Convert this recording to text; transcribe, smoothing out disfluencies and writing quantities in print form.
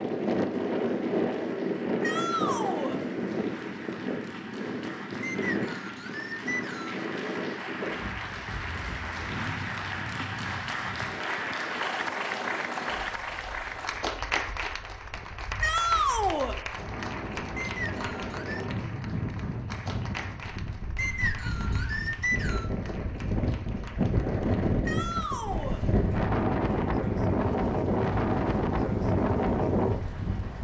(no speech)